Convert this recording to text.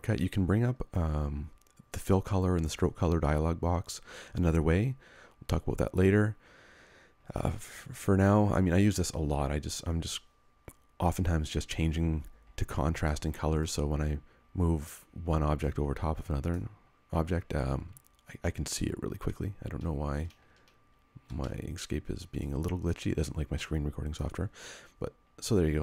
You can bring up the fill color and the stroke color dialog box another way. We'll talk about that later. For now, I mean, I use this a lot. I'm just oftentimes just changing to contrasting colors, so when I move one object over top of another object, I can see it really quickly. I don't know why my Inkscape is being a little glitchy. It doesn't like my screen recording software, but so there you go.